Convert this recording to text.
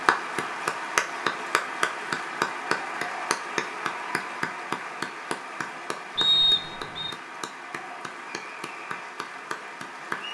(no speech)